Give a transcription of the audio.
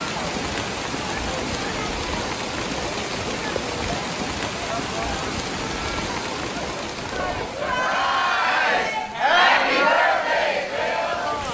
(no speech)